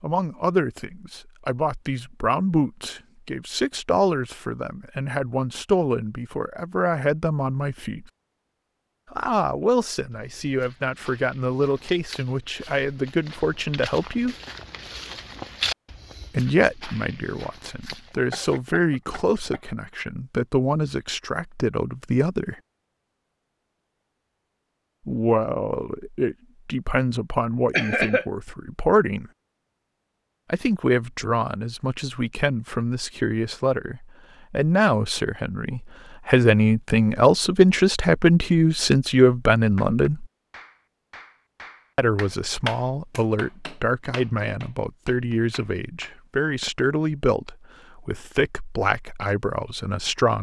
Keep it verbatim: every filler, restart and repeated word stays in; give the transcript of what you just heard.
Among other things, I bought these brown boots, gave six dollars for them, and had one stolen before ever I had them on my feet. Ah, Wilson, I see you have not forgotten the little case in which I had the good fortune to help you. And yet, my dear Watson, there is so very close a connection that the one is extracted out of the other. Well, it depends upon what you think worth reporting. I think we have drawn as much as we can from this curious letter. And now, Sir Henry, has anything else of interest happened to you since you have been in London? The letter was a small, alert, dark-eyed man about thirty years of age, very sturdily built, with thick black eyebrows and a strong